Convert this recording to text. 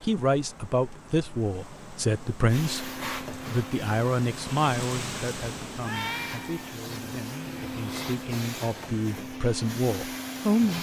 "He writes about this war," said the prince, with the ironic smile that had become habitual in him when speaking of the present war. "Oh,